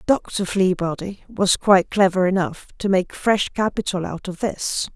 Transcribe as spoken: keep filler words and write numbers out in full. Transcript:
Doctor Fleabody was quite clever enough to make fresh capital out of this.